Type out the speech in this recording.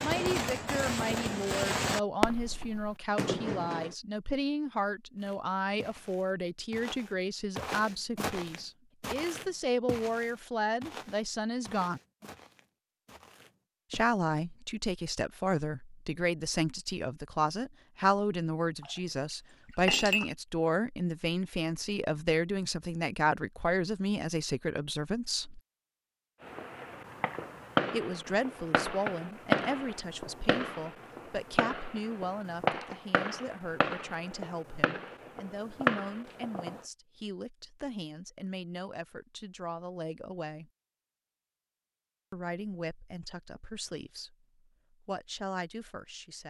Mighty Victor, mighty lord, though on his funeral couch he lies, no pitying heart, no eye afford a tear to grace his obsequies. Is the sable warrior fled? Thy son is gone. Shall I, to take a step farther, degrade the sanctity of the closet, hallowed in the words of Jesus, by shutting its door in the vain fancy of there doing something that God requires of me as a sacred observance? It was dreadfully swollen, and every touch was painful, but Cap knew well enough that the hands that hurt were trying to help him, and though he moaned and winced, he licked the hands and made no effort to draw the leg away. Her riding whip and tucked up her sleeves. "What shall I do first?" she said.